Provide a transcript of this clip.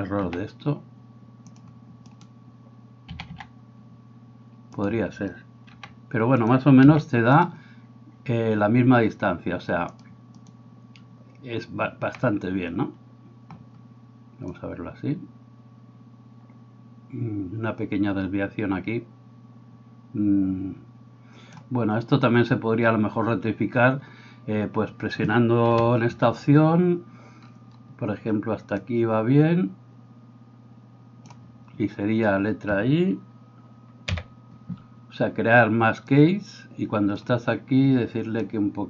Error de esto. Podría ser. Pero bueno, más o menos te da la misma distancia. O sea, es bastante bien, ¿no? Vamos a verlo así. Una pequeña desviación aquí. Bueno, esto también se podría a lo mejor rectificar pues presionando en esta opción. Por ejemplo, hasta aquí va bien. Y sería letra I. O sea, crear más case. Y cuando estás aquí, decirle que un poco